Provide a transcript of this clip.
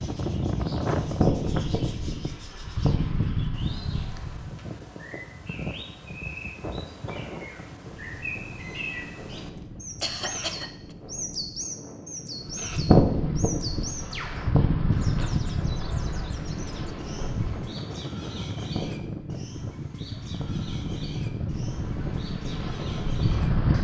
(no speech)